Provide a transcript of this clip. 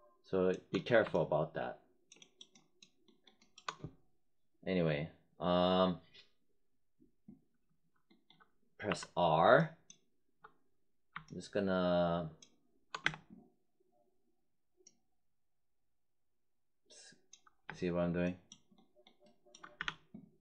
So be careful about that. Anyway, press R. I'm just gonna see what I'm doing.